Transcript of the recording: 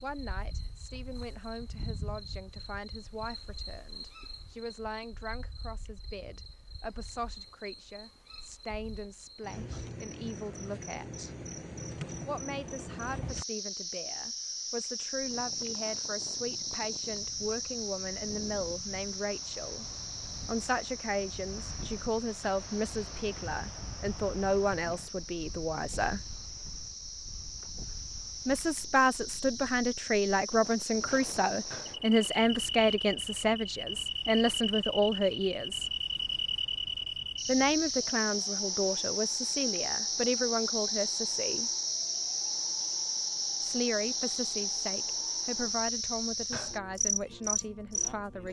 One night, Stephen went home to his lodging to find his wife returned. She was lying drunk across his bed, a besotted creature, stained and splashed, and evil to look at. What made this hard for Stephen to bear was the true love he had for a sweet, patient, working woman in the mill named Rachel. On such occasions, she called herself Mrs. Pegler and thought no one else would be the wiser. Mrs. Sparsit stood behind a tree like Robinson Crusoe in his ambuscade against the savages and listened with all her ears. The name of the clown's little daughter was Cecilia, but everyone called her Sissy. Sleary, for Sissy's sake, had provided Tom with a disguise in which not even his father